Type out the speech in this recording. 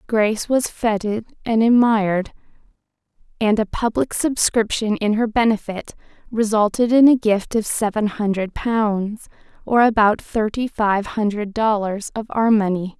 Grace was feted and admired, and a public subscription in her benefit resulted in a gift of £700, or about $3,500 of our money.